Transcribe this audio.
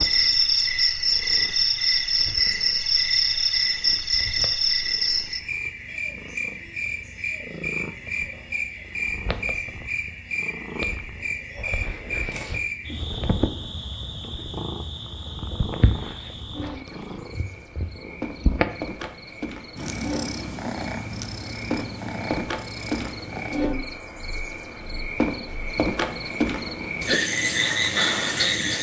(no speech)